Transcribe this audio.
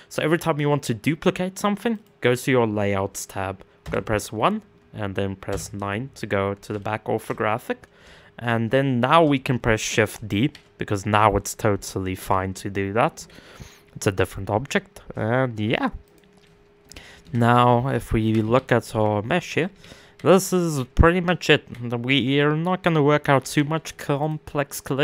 So every time you want to duplicate something, go to your Layouts tab. I'm going to press 1 and then press 9 to go to the back orthographic. And then now we can press Shift D, because now it's totally fine to do that. It's a different object, and yeah. Now, if we look at our mesh here, this is pretty much it. We are not going to work out too much complex collision.